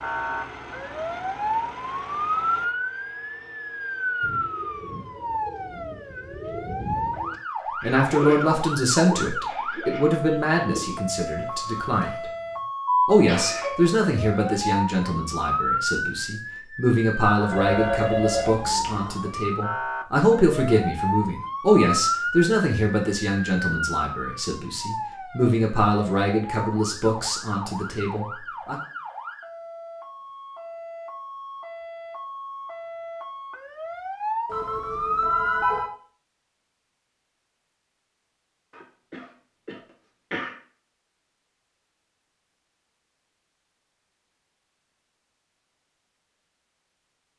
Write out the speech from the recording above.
And after Lord Lufton's assent to it, it would have been madness, he considered, to decline it. "Oh yes, there's nothing here but this young gentleman's library," said Lucy, moving a pile of ragged, coverless books onto the table. "I hope he'll forgive me for moving them." "Oh yes, there's nothing here but this young gentleman's library," said Lucy, moving a pile of ragged, coverless books onto the table.